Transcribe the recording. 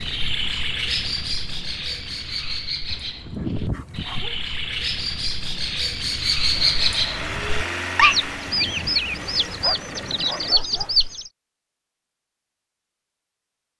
(no speech)